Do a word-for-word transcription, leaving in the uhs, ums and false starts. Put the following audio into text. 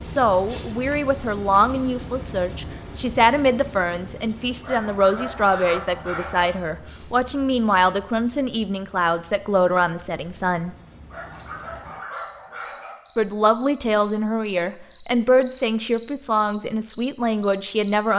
So, weary with her long and useless search, she sat amid the ferns, and feasted on the rosy strawberries that grew beside her, watching meanwhile the crimson evening clouds that glowed around the setting sun. Bird lovely tales in her ear, and birds sang cheerful songs in a sweet language she had never